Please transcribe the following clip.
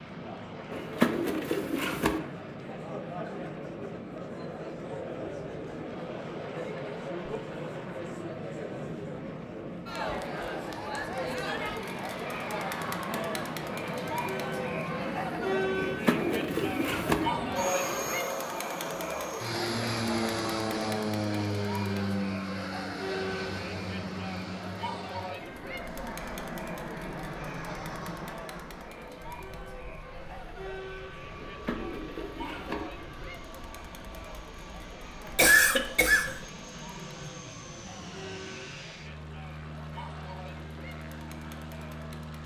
(no speech)